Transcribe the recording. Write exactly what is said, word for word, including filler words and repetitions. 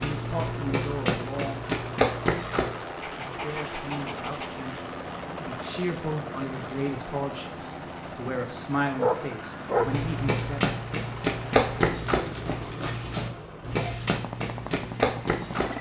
Just talk to the girl wall. Cheerful on your greatest hardships, to wear a smiling face when evening's better.